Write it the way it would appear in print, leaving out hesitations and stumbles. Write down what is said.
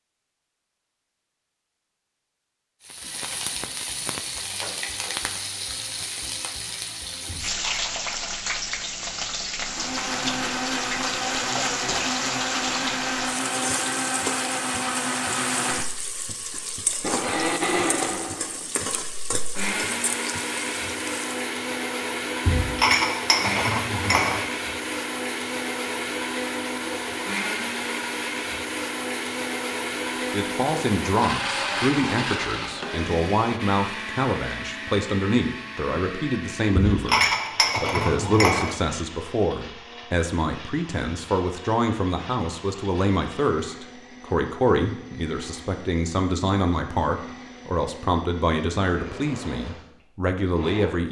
It falls in drops through the apertures into a wide-mouthed calabash placed underneath. There I repeated the same maneuver, but with as little success as before. As my pretense for withdrawing from the house was to allay my thirst, Kori, either suspecting some design on my part, or else prompted by a desire to please me, regularly every